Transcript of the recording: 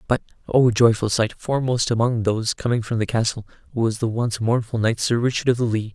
But, O joyful sight, foremost among those coming from the castle was the once mournful knight Sir Richard of the Lea,